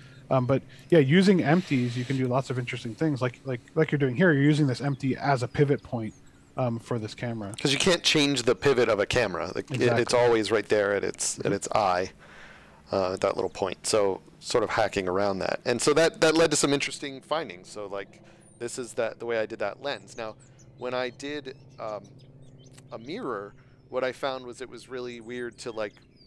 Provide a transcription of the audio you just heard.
But yeah, using empties, you can do lots of interesting things like you're doing here. You're using this empty as a pivot point for this camera. Because you can't change the pivot of a camera. Like, exactly. It's always right there at its eye, that little point. So sort of hacking around that. And so that led to some interesting findings. So like this is the way I did that lens. Now, when I did a mirror, what I found was it was really weird to like